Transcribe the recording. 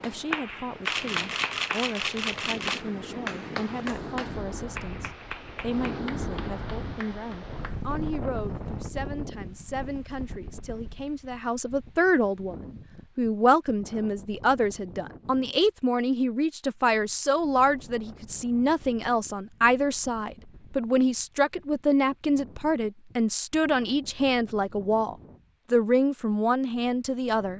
If she had fought with Kitty, or if she had tried to swim ashore, and had not called for assistance, they might easily have both been drowned. On he rode through 7 times 7 countries till he came to the house of a third old woman, who welcomed him as the others had done. On the 8th morning he reached a fire so large that he could see nothing else on either side, but when he struck it with the napkins it parted, and stood on each hand like a wall, the ring from one hand to the other.